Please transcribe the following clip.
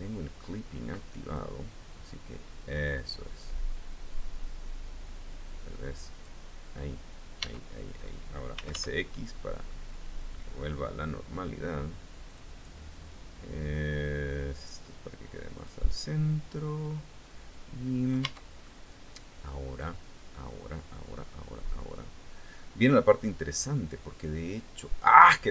Tengo el clipping activado, así que eso es. Tal vez ahí. Ahora SX para que vuelva a la normalidad. Esto para que quede más al centro. Y ahora viene la parte interesante, porque de hecho,